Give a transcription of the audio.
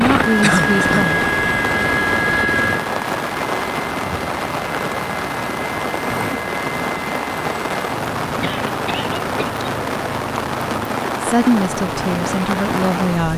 Please come. Sudden mist of tears entered her lovely eyes.